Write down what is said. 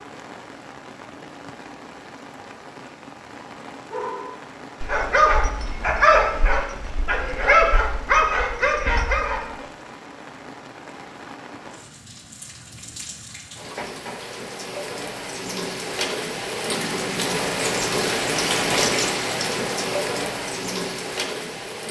(no speech)